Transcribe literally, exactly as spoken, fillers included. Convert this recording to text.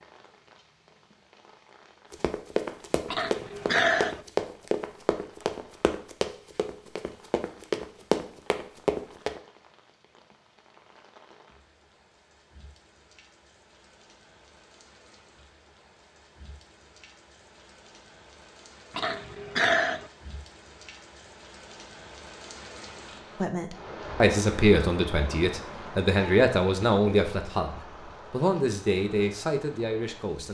Equipment. Isis appeared on the twentieth, and the Henrietta was now only a flat hull. But on this day they sighted the Irish coast